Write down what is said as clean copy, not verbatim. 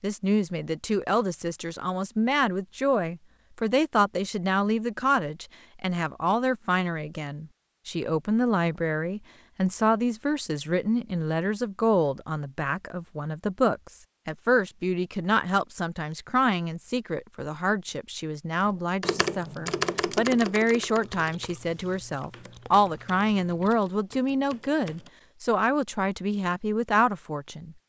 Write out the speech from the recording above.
This news made the two eldest sisters almost mad with joy, for they thought they should now leave the cottage, and have all their finery again. She opened the library, and saw these verses written in letters of gold on the back of one of the books. At first Beauty could not help sometimes crying in secret for the hardships she was now obliged to suffer, but in a very short time she said to herself, "All the crying in the world will do me no good, so I will try to be happy without a fortune."